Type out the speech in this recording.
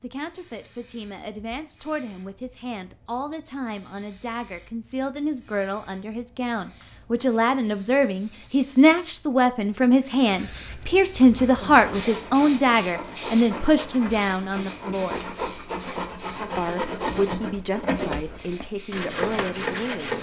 The counterfeit Fatima advanced toward him with his hand all the time on a dagger concealed in his girdle under his gown, which Aladdin observing, he snatched the weapon from his hand, pierced him to the heart with his own dagger, and then pushed him down on the floor. How far would he be justified in taking the earl at his word?